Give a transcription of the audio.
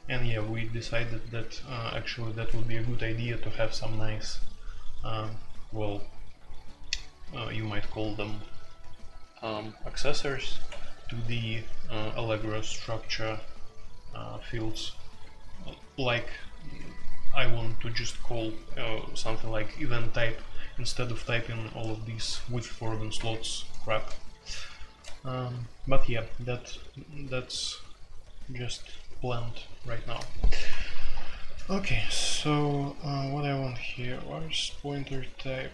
And yeah, we decided that actually that would be a good idea to have some nice, well, you might call them accessors to the Allegro structure fields. Like, I want to just call something like event type instead of typing all of these with forbidden slots crap. But yeah, that's just planned right now. Okay, so what I want here, where's pointer type?